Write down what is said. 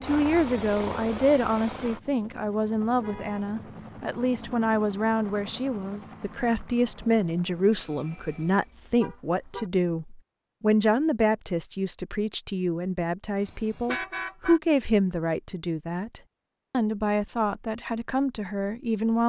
2 years ago I did honestly think I was in love with Anna, at least when I was round where she was." The craftiest men in Jerusalem could not think what to do. "When John the Baptist used to preach to you and baptize people, who gave him the right to do that?" And by a thought that had come to her even while